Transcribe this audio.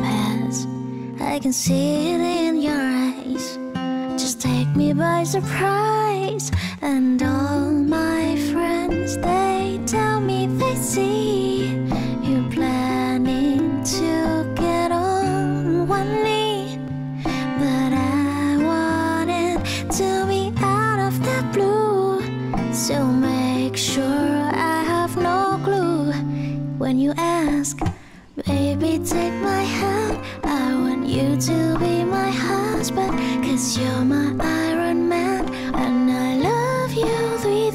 past. I can see it in your eyes. Just take me by surprise. And all my friends, they tell me they see you planning to get on one knee. But I wanted to be out of the blue, so make sure I have no clue. When you ask, baby, take my hand, I want you to be my husband, 'cause you're my Iron Man, and I love you 3